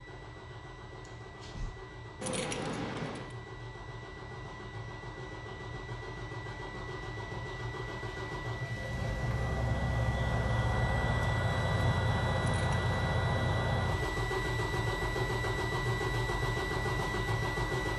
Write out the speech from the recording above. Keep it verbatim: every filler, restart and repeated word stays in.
(no speech)